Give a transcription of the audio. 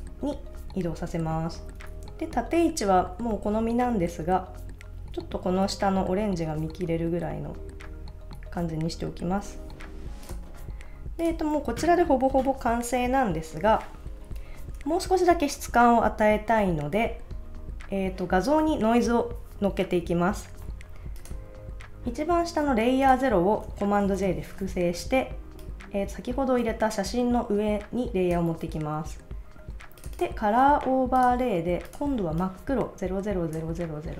に移動させます。で縦位置はもう好みなんですが、ちょっとこの下のオレンジが見切れるぐらいの感じにしておきます。でもうこちらでほぼほぼ完成なんですが、もう少しだけ質感を与えたいので、画像にノイズを乗っけていきます。一番下のレイヤー0をコマンド J で複製して、先ほど入れた写真の上にレイヤーを持っていきます。でカラーオーバーレイで今度は真っ黒00000